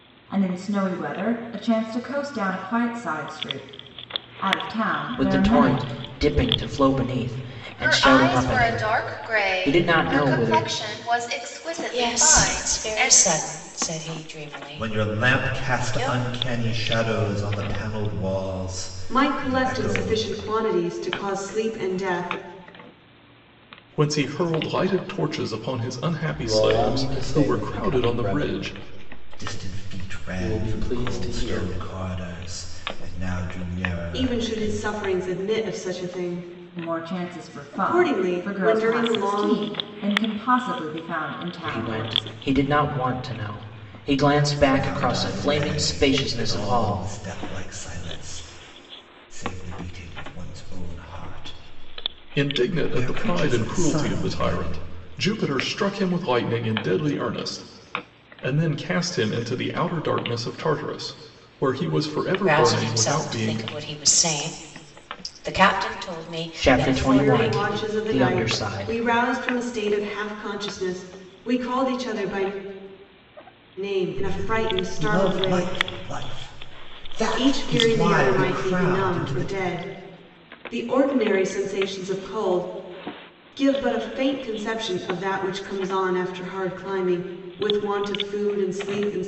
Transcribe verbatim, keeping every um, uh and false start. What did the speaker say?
And in snowy weather, a chance to coast down a quiet side street. Out of town, with the torrent dipping to flow beneath, and her shouting up at him. Her eyes were a dark gray. He did not know whether... Her complexion was exquisitely yes, fine. Yes, it's very and... sudden, said he dreamily. When your lamp cast yep. uncanny shadows on the paneled walls. Might collect in sufficient quantities to cause sleep and death. Whence he hurled lighted torches upon his unhappy slaves, who were crowded on the bridge. Distant feet ran from cold stone corridors, and now drew nearer. Even should his sufferings admit of such a thing. More chances for fun. Accordingly, for girls past sixteen, and can possibly be found in town. He went. He did not want to know. He glanced back across the flaming spaciousness of hall. Death-like silence, save the beating of one's own heart. Indignant at the pride and cruelty of the tyrant, Jupiter struck him with lightning in deadly earnest, and then cast him into the outer darkness of Tartarus, where he was forever burning without being... think of what he was saying. The captain told me Chapter twenty-one, the, the night, underside. We roused from a state of half-consciousness. We called each other by name in a frightened, startled way. Each fearing the other might be benumbed or dead. The ordinary sensations of cold give but a faint conception of that which comes on after hard climbing, with want of food and sleep and